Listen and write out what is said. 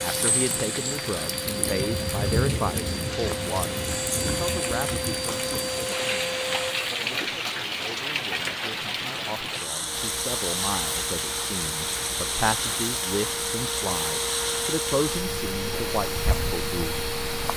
After he had taken their drugs and bathed by their advice in cold water, he felt a rapidly to several miles, as it seemed, of passages, lifts, and slides, to the closing scene of the White Council booth.